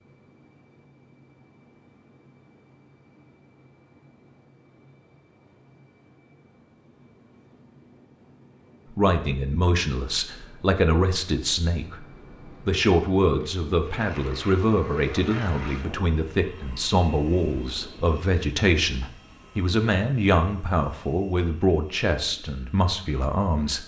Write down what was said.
writhing and motionless, like an arrested snake. The short words of the paddlers reverberated loudly between the thick and sombre walls of vegetation. He was a man, young, powerful, with broad chest and muscular arms.